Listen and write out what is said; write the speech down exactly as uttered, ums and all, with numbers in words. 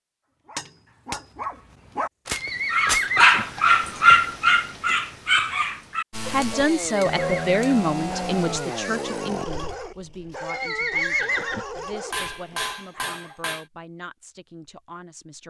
had done so at the very moment in which the Church of England was being brought into danger. This was what had come upon the borough by not sticking to honest Mister